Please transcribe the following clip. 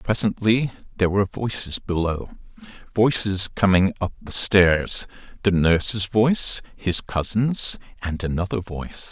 Presently, there were voices below, voices coming up the stairs, the nurse's voice, his cousin's, and another voice.